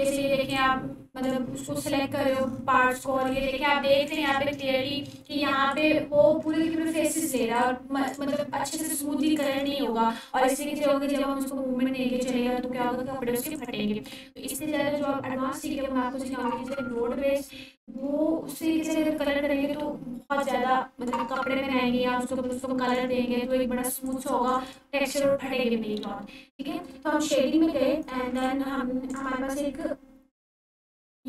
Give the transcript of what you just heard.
जैसे ये देखें आप मतलब उसको सेलेक्ट कर रहे हो पार्ट्स को, और ये देखें आप देख रहे हैं यहाँ पे क्लियरली कि यहाँ पे वो पूरे के पूरे फेसेस ले रहा है और मतलब अच्छे से स्मूथली कलर नहीं होगा, और इस तरीके से होगा जब हम उसको मूवमेंट देंगे चलेगा तो क्या होगा, कपड़े उसके फटेंगे। तो इससे ज़्यादा जो आप एडवांस सीखे हम आपको सिखाएंगे जैसे रोड बेस, वो उस तरीके से अगर कलर करेंगे तो बहुत ज़्यादा मतलब कपड़े में रहेंगे या उसको कलर देंगे तो एक बड़ा स्मूथ सा होगा, टेक्सचर और फटेंगे नहीं क्लॉथ। ठीक है, तो हम शेडिंग में गए एंड देन हमारे पास एक